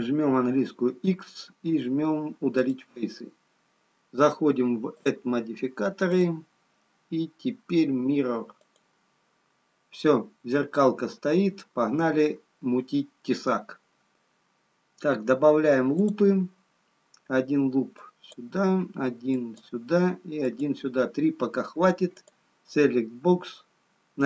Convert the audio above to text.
Жмем английскую X и жмем удалить фейсы. Заходим в Add модификаторы и теперь Mirror. Все, зеркалка стоит, погнали мутить тесак. Так, добавляем лупы. Один луп сюда, один сюда и один сюда. 3 пока хватит. Select Box.